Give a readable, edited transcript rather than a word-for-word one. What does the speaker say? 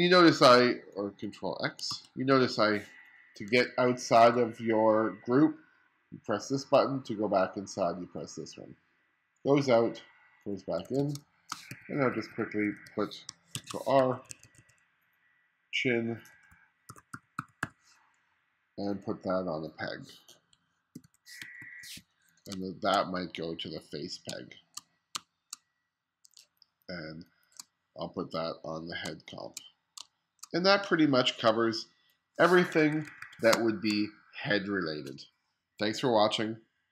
You notice or Control X, you notice to get outside of your group, you press this button. To go back inside, you press this one. Goes out, goes back in. And I'll just quickly put Control R, chin, and put that on a peg. And then that might go to the face peg. And I'll put that on the head comp. And that pretty much covers everything that would be head related. Thanks for watching.